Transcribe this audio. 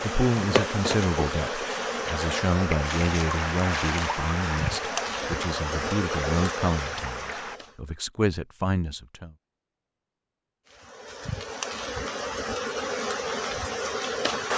The pool is of considerable depth, as is shown by the radiating, well-beaten flying mist, which is of the beautiful rose-colored kind, of exquisite fineness of tone.